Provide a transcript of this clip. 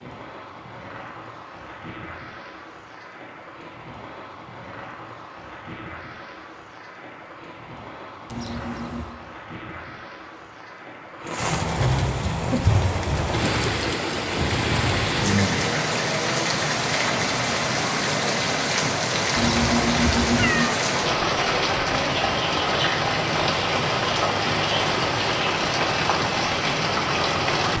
(no speech)